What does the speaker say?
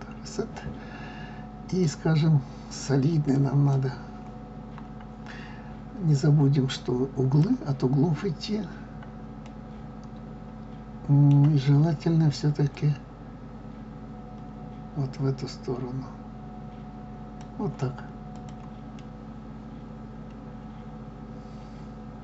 И, скажем, солидный нам надо. Не забудем, что углы, от углов идти. И желательно все-таки вот в эту сторону. Вот так.